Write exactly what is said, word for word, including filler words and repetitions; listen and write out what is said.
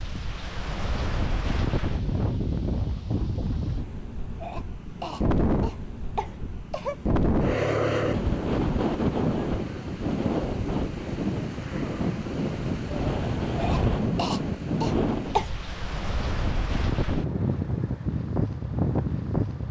(no speech)